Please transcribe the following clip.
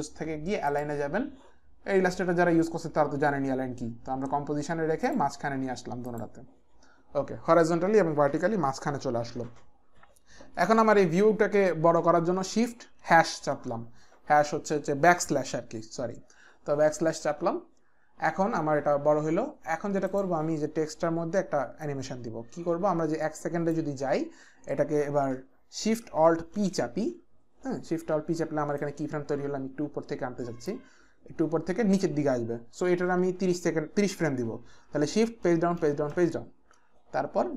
থেকে গিয়ে অ্যালাইনে যাবেন। এই ইলাস্ট্রেটর যারা ইউজ করছে তারা তো জানেনি অ্যালাইন কি। তো আমরা কম্পোজিশনে রেখে মাঝখানে নিয়ে আসলাম দোনোটাতে। ওকে, হরাইজন্টালি এবং ভার্টিক্যালি মাঝখানে চলে আসলো। এখন আমার এই ভিউটাকে বড় করার জন্য শিফট হ্যাশ চাপলাম। হ্যাশ হচ্ছে ব্যাকস্ল্যাশ আর কি, সরি। তো ব্যাকস্ল্যাশ চাপলাম। এখন আমার এটা বড় হলো। এখন যেটা করব আমি যে টেক্সটটার মধ্যে একটা অ্যানিমেশন দিব। কি করব, আমরা যে 1 সেকেন্ডে যদি যাই এটাকে এবার শিফট অল্ট পি চাপি। হ্যাঁ, শিফট অল্ট পি চাপলে আমার এখানে কি ফ্রেম তৈরি হলো। আমি একটু উপর থেকে আনতে যাচ্ছি, একটু উপর থেকে নিচের দিকে আসবে। সো এটার আমি 30 ফ্রেম দিব। তাহলে shift page down page down page down, তারপর